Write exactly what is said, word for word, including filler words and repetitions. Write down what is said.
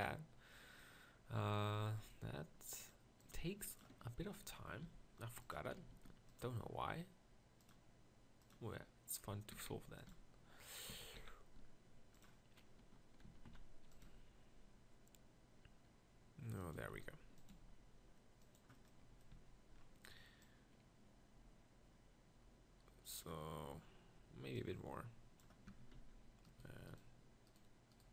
that. Uh, that takes a bit of time. I forgot it. Don't know why. Well, yeah, it's fun to solve that. No, there we go. So maybe a bit more. Uh,